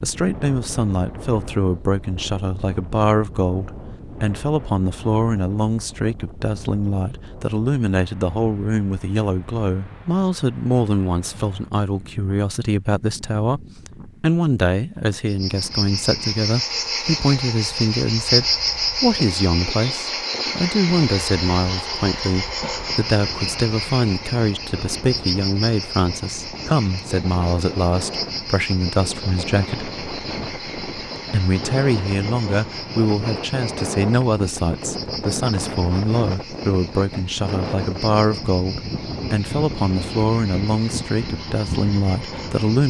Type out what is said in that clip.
A straight beam of sunlight fell through a broken shutter like a bar of gold, and fell upon the floor in a long streak of dazzling light that illuminated the whole room with a yellow glow. Miles had more than once felt an idle curiosity about this tower, and one day, as he and Gascoigne sat together, he pointed his finger and said, "What is yon place?" "I do wonder," said Miles quaintly, "that thou couldst ever find the courage to bespeak a young maid, Francis." "Come," said Miles at last, brushing the dust from his jacket. "An we tarry here longer, we will have chance to see no other sights. The sun is falling low." Through a broken shutter like a bar of gold, and fell upon the floor in a long streak of dazzling light that illuminated